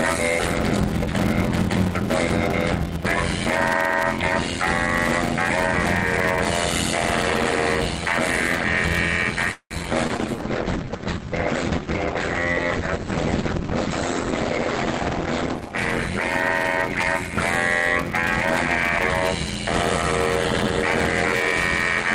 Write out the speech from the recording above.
(no speech)